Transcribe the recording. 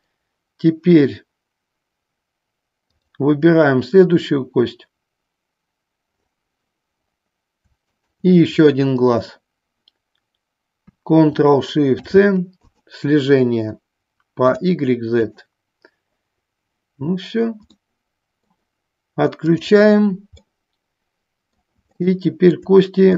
Теперь выбираем следующую кость. И еще один глаз. Ctrl-Shift-C, слежение по YZ. Ну все. Отключаем. И теперь кости